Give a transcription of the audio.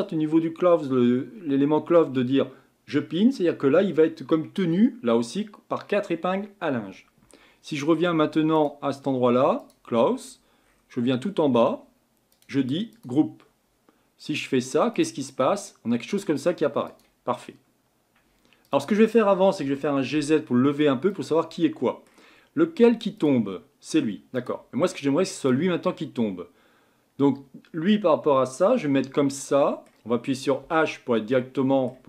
au niveau du close, l'élément close de dire je pin, c'est-à-dire que là, il va être comme tenu, là aussi, par 4 épingles à linge. Si je reviens maintenant à cet endroit-là, close, je viens tout en bas, je dis groupe. Si je fais ça, qu'est-ce qui se passe? On a quelque chose comme ça qui apparaît. Parfait. Alors, ce que je vais faire avant, c'est que je vais faire un GZ pour le lever un peu, pour savoir qui est quoi. Lequel qui tombe? C'est lui, d'accord. Moi, ce que j'aimerais, c'est que ce soit lui maintenant qui tombe. Donc, lui, par rapport à ça, je vais mettre comme ça. On va appuyer sur H pour être directement